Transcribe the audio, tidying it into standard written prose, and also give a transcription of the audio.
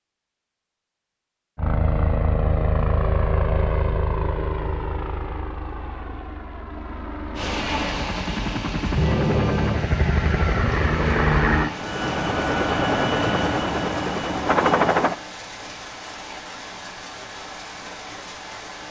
(no speech)